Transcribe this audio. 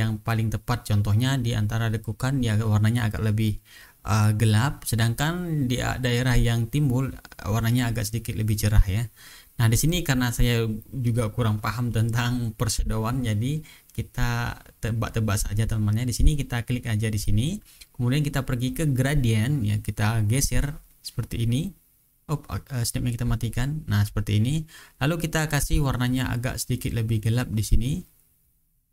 yang paling tepat. Contohnya di antara lekukan ya warnanya agak lebih gelap, sedangkan di daerah yang timbul warnanya agak sedikit lebih cerah ya. Nah di sini karena saya juga kurang paham tentang pershadowan, jadi kita tebak-tebak saja teman-teman. Di sini kita klik aja di sini, kemudian kita pergi ke gradient ya, kita geser seperti ini. Snapnya kita matikan. Nah seperti ini. Lalu kita kasih warnanya agak sedikit lebih gelap di sini.